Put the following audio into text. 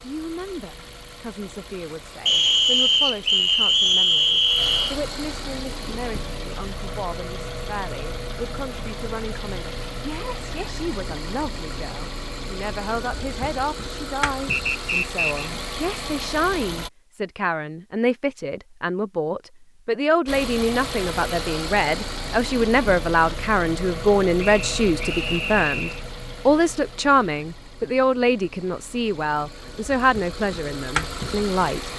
You remember, Cousin Sophia would say, when would follow some entrancing memories, to which Mr. and Mrs. Merriton, Uncle Bob and Mrs. Fairley would contribute a running comment, yes, she was a lovely girl. He never held up his head after she died, and so on. Yes, they shine, said Karen, and they fitted, and were bought, but the old lady knew nothing about their being red, else she would never have allowed Karen to have gone in red shoes to be confirmed. All this looked charming, but the old lady could not see well, and so had no pleasure in them. Light